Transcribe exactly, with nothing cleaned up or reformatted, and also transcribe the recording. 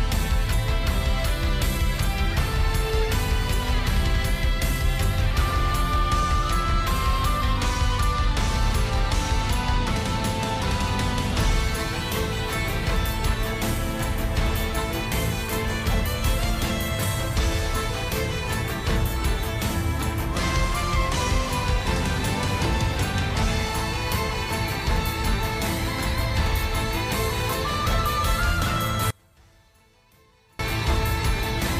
(no speech)